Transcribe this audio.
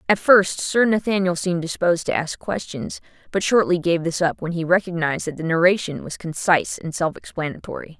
At first, Sir Nathaniel seemed disposed to ask questions, but shortly gave this up when he recognized that the narration was concise and self-explanatory.